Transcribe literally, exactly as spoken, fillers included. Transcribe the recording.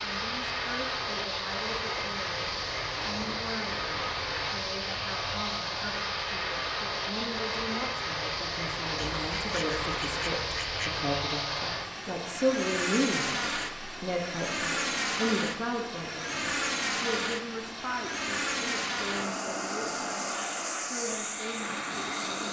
These first eight divided the area in Vermont with about one everlasting report. Many will do not have reconciled in mind to the rest of his book, replied the doctor, like silver in moonlight. No, quite so. Only the clouds won't reconcile. He has given respite to his spirit during the seven years. So has Amos given to the